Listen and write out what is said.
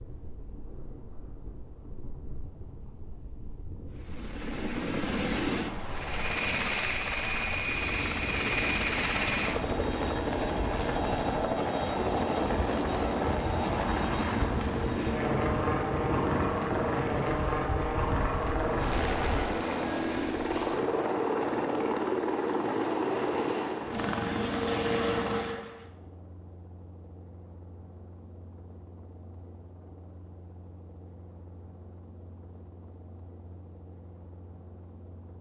(no speech)